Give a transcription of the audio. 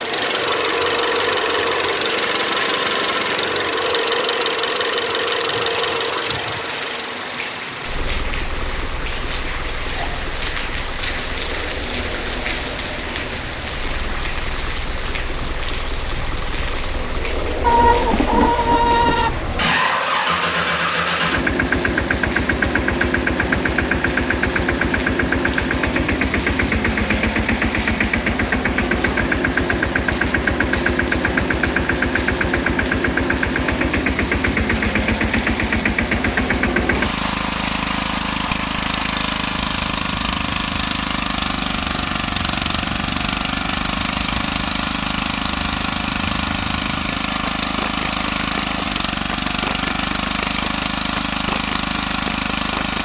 (no speech)